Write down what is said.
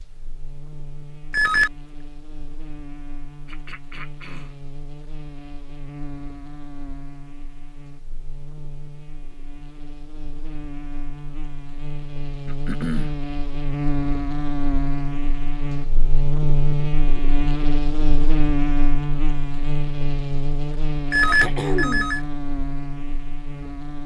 (no speech)